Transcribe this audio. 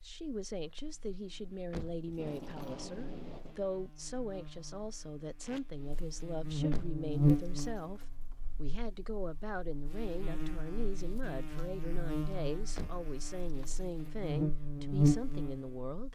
She was anxious that he should marry Lady Mary Palliser, though so anxious also that something of his love should remain with herself. We had to go about in the rain up to our knees in mud for 8 or 9 days, always saying the same thing, to be something in the world.